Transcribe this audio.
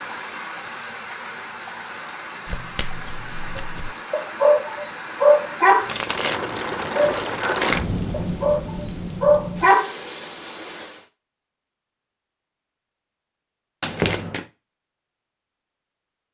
(no speech)